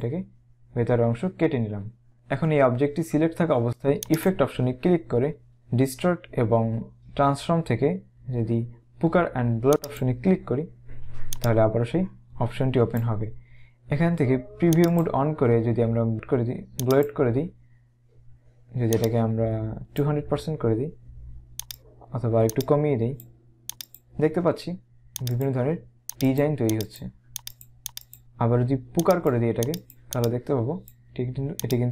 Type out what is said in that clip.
এটাকে ভেতরের অংশ কেটে নিলাম। এখন এই অবজেক্টটি সিলেক্ট থাকা অবস্থায় ইফেক্ট অপশনে ক্লিক করে ডিস্টর্ট এবং ট্রান্সফর্ম থেকে যদি পুকার অ্যান্ড ব্লাড অপশনে ক্লিক করি তাহলে আবারও সেই অপশনটি ওপেন হবে। এখান থেকে প্রিভিউ মোড অন করে যদি আমরা ব্লেড করে দিই, যদি এটাকে আমরা 200% করে দিই অথবা একটু কমিয়ে দিই, দেখতে পাচ্ছি বিভিন্ন ধরনের ডিজাইন তৈরি হচ্ছে। আবার যদি পুকার করে দিই এটাকে তাহলে দেখতে পাবো এটি কিন্তু